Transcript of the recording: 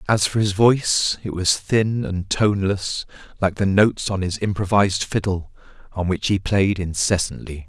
As for his voice, it was thin and toneless, like the notes on his improvised fiddle, on which he played incessantly.